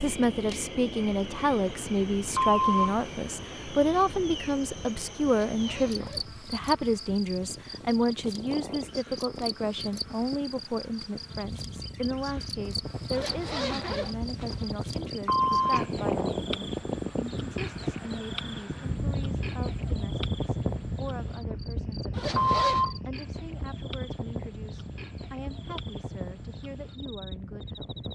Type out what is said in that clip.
This method of speaking in italics may be striking and artless, but it often becomes obscure and trivial. The habit is dangerous, and one should use this difficult digression only before intimate friends. In the last case, there is a method of manifesting your interest without violating it. It consists in making these inquiries of domestics, or of other persons of the house, and of saying afterwards when introduced, "I am happy, sir, to hear that you are in good health."